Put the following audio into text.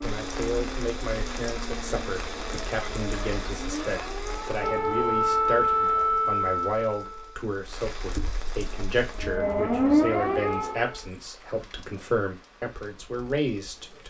When I failed to make my appearance at supper, the captain began to suspect that I had really started on my wild tour southward, a conjecture which Sailor Ben's absence helped to confirm. Efforts were raised